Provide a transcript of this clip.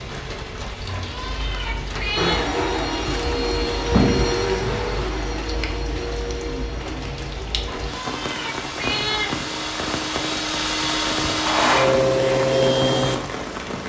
(no speech)